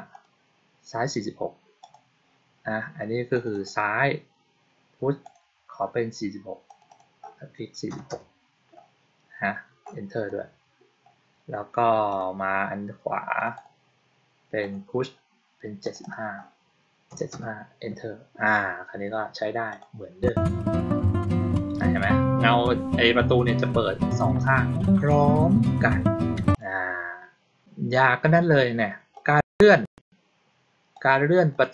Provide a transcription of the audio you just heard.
ซ้าย46อันนี้ก็คือซ้ายพุทขอเป็น46คลิก46enter ด้วยแล้วก็มาอันขวาเป็น push เป็น75 enter คราวนี้ก็ใช้ได้เหมือนเดิมเห็นไหมเงาประตูเนี่ยจะเปิด2ข้างพร้อมกันยากก็นั่นเลยเนี่ยการเลื่อนประตู